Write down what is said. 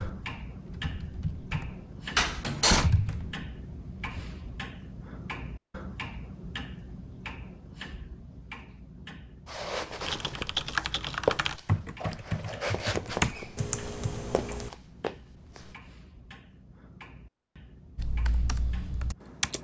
(no speech)